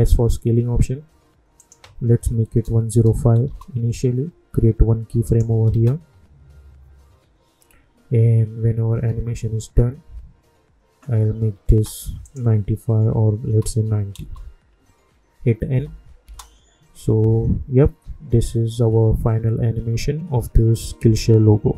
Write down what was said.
As for scaling option, let's make it 105 initially. Create one keyframe over here, and when our animation is done, I'll make this 95 or let's say 90. Hit N. So yep, this is our final animation of the Skillshare logo.